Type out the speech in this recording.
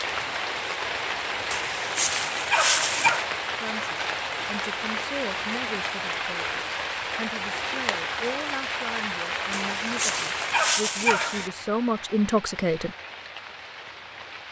Granted, and to consort never should have failed, and to display all that grandeur and magnificence with which he was so much intoxicated.